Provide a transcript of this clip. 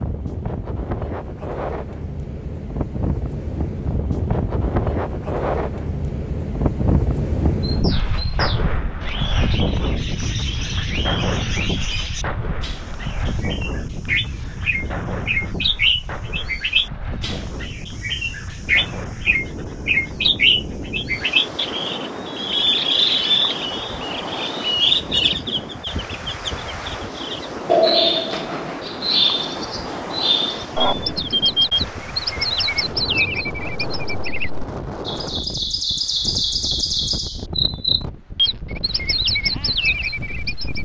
(no speech)